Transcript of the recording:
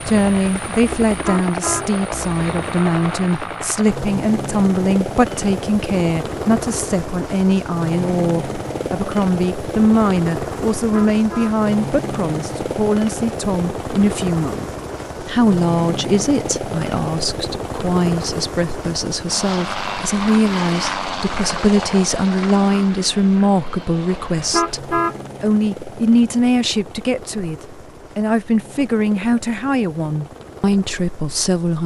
journey, they fled down the steep side of the mountain, slipping and tumbling, but taking care not to step on any iron ore. Abercrombie, the miner, also remained behind, but promised to call and see Tom in a few months. "How large is it?" I asked, quite as breathless as herself, as I realised the possibilities underlying this remarkable request. "Only it needs an airship to get to it, and I've been figuring how to hire one." 9 trip of several